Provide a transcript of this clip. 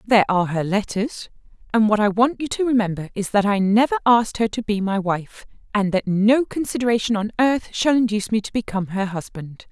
There are her letters, and what I want you to remember is that I never asked her to be my wife, and that no consideration on earth shall induce me to become her husband.